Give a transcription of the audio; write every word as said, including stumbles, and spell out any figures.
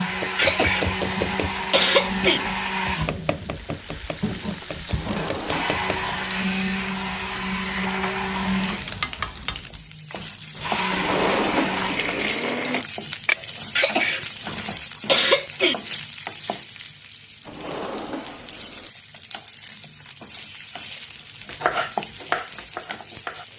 (no speech)